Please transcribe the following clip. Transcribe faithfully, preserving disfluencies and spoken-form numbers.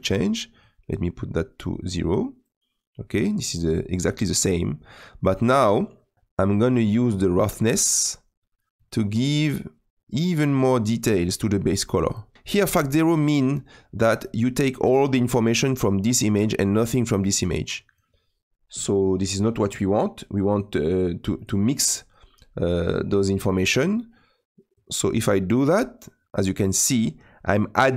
change. Let me put that to zero. Okay, this is uh, exactly the same. But now I'm going to use the roughness to give even more details to the base color. Here, fact zero means that you take all the information from this image and nothing from this image. So this is not what we want. We want uh, to, to mix uh, those information. So if I do that, as you can see, I'm adding